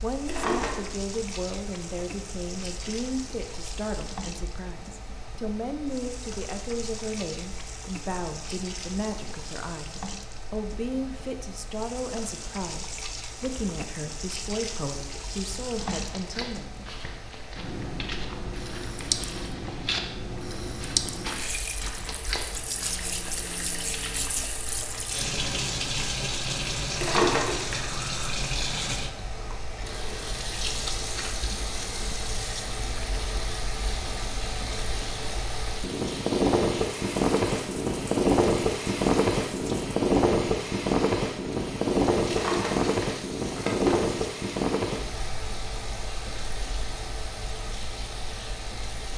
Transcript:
One sees the gilded world, and there became a being fit to startle and surprise, till men moved to the echoes of her name, and bowed beneath the magic of her eyes. O being fit to startle and surprise, looking at her, this boy poet, whose soul had until now.